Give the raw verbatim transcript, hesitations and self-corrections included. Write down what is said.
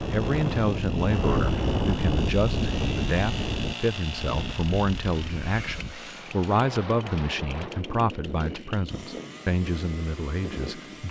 Every intelligent laborer who can adjust, adapt, and fit himself for more intelligent action will rise above the machine and profit by its presence. Changes in the Middle Ages